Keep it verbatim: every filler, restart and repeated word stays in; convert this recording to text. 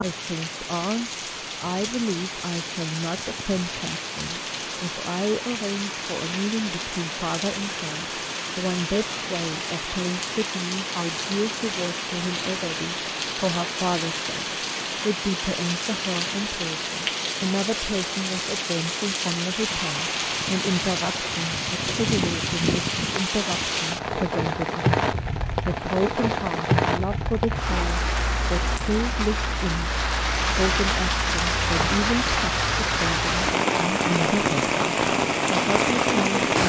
things are, I believe I shall not attend Catherine. If I arrange for a meeting between father and son, one best way of telling Sydney how dear she was to him already, for her father's sake, would be to answer her in person. Another person was advancing from the hotel, and interrupting, a trivially missed interruption, prevented her. The broken heart, love for the child, that still lived in spoken action, that even touched the children in her head. The husband